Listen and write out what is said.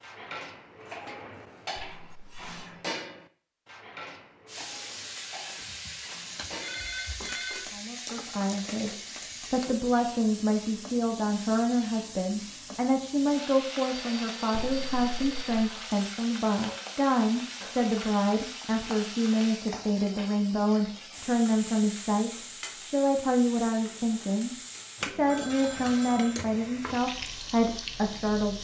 That the blessings might be sealed on her and her husband, and that she might go forth from her father's house in strength sent from above. "Done," said the bride, after a few minutes had faded the rainbow and turned them from his sight. "Shall I tell you what I was thinking?" He said in a tone that, in spite of himself, had a startled